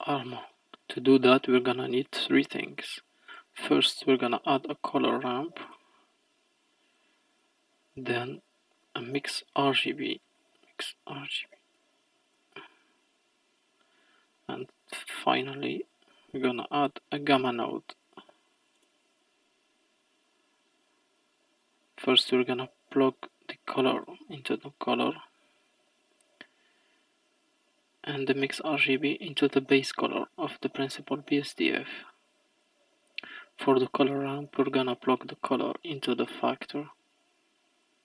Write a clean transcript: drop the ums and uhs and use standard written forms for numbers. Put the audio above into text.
Arma. To do that, we're gonna need three things. First, we're gonna add a color ramp, then a mix RGB, and finally we're gonna add a gamma node. First, we're gonna plug the color into the color and the mix RGB into the base color of the principal BSDF. For the color ramp, we're gonna plug the color into the factor